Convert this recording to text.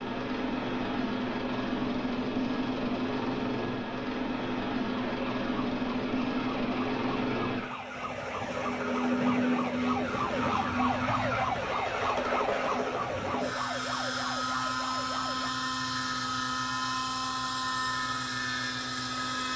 (no speech)